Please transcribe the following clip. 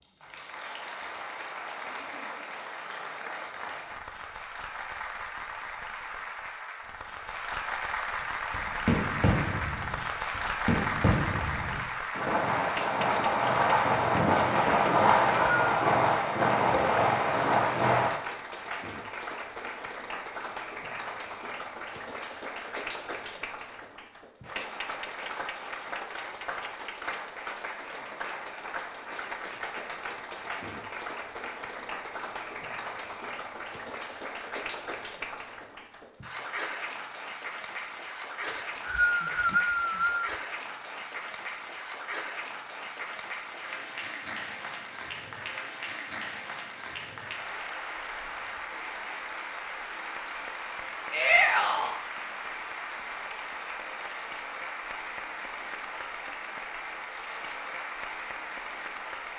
(no speech)